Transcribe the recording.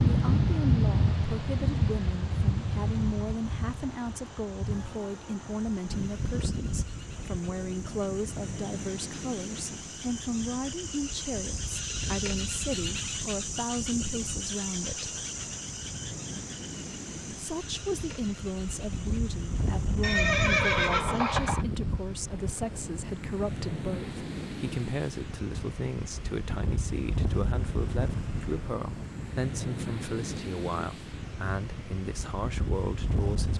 The Oppian Law prohibited women from having more than half an ounce of gold employed in ornamenting their persons, from wearing clothes of diverse colors, and from riding in chariots, either in the city or 1,000 paces round it. Such was the influence of beauty at Rome before the licentious intercourse of the sexes had corrupted both. He compares it to little things, to a tiny seed, to a handful of leaven, to a pearl. Lends him from felicity a while, and in this harsh world draws his